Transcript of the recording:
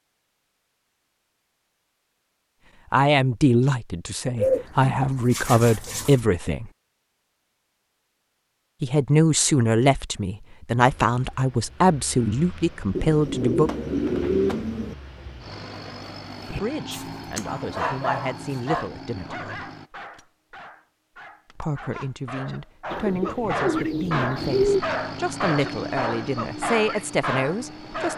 I am delighted to say I have recovered everything. He had no sooner left me than I found I was absolutely compelled to devote Bridge and others of whom I had seen little at dinner time. Parker intervened, turning towards us with beaming face. Just a little early dinner, say at Stefano's, just